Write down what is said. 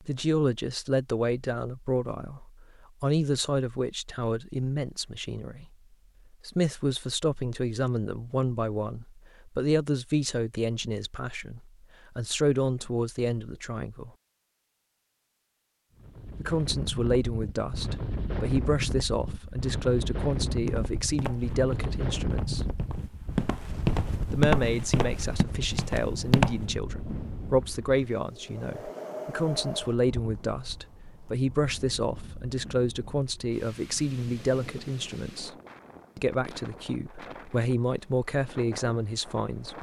The geologist led the way down a broad aisle, on either side of which towered immense machinery. Smith was for stopping to examine them one by one, but the others vetoed the engineer's passion, and strode on towards the end of the triangle. The contents were laden with dust, but he brushed this off and disclosed a quantity of exceedingly delicate instruments. The mermaids he makes out of fishes' tails and Indian children, robs the graveyards, you know. The contents were laden with dust, but he brushed this off and disclosed a quantity of exceedingly delicate instruments. To get back to the cube, where he might more carefully examine his finds